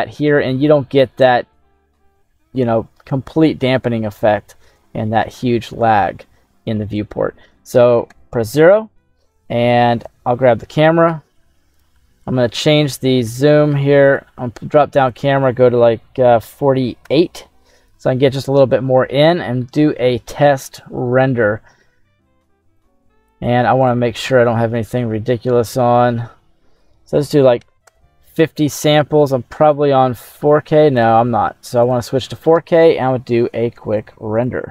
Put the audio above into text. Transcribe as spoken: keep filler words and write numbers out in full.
here, and you don't get that, you know, complete dampening effect and that huge lag in the viewport. So press zero, and I'll grab the camera. I'm going to change the zoom here. I'll drop down camera, go to like uh, forty-eight, so I can get just a little bit more in and do a test render. And I want to make sure I don't have anything ridiculous on. So let's do like fifty samples. I'm probably on four K. No, I'm not. So I want to switch to four K, and I would do a quick render.